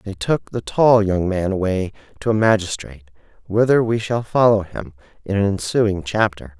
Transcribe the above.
They took the tall young man away to a magistrate, whither we shall follow him in an ensuing chapter.